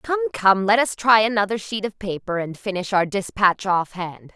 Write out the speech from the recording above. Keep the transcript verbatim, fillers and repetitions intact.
Come, come, let us try another sheet of paper and finish our dispatch offhand.